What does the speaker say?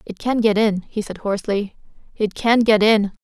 "It can get in," he said hoarsely. "It can get in."